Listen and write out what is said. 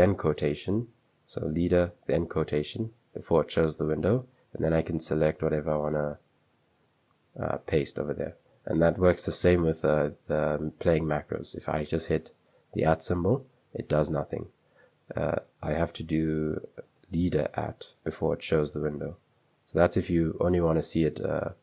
end quotation, so leader, the end quotation, before it shows the window, and then I can select whatever I want to paste over there. And that works the same with the playing macros. If I just hit the @ symbol, it does nothing. I have to do leader @ before it shows the window. So that's if you only want to see it